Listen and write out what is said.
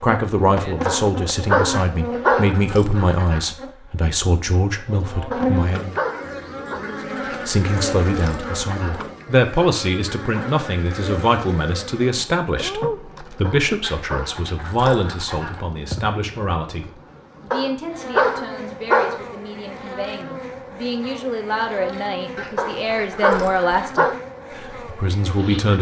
crack of the rifle of the soldier sitting beside me made me open my eyes, and I saw George Milford, whom I had, sinking slowly down to the sidewalk. Their policy is to print nothing that is a vital menace to the established. The bishop's utterance was a violent assault upon the established morality. The intensity of tones varies with the medium conveying them, being usually louder at night because the air is then more elastic. Prisons will be turned